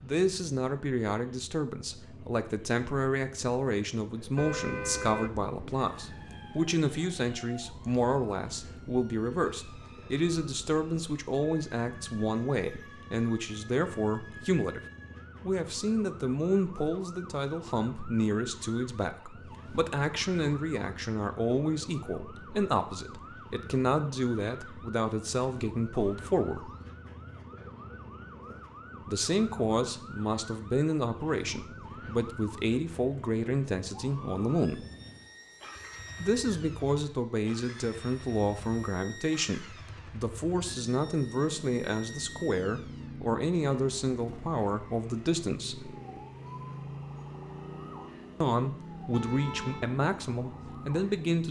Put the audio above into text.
This is not a periodic disturbance, like the temporary acceleration of its motion discovered by Laplace, which in a few centuries, more or less, will be reversed. It is a disturbance which always acts one way, and which is therefore cumulative. We have seen that the Moon pulls the tidal hump nearest to its back, but action and reaction are always equal and opposite. It cannot do that without itself getting pulled forward. The same cause must have been in operation, but with 80-fold greater intensity on the Moon. This is because it obeys a different law from gravitation. The force is not inversely as the square or any other single power of the distance. Would reach a maximum and then begin to